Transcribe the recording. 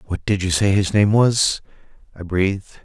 What did you say his name was? I breathed.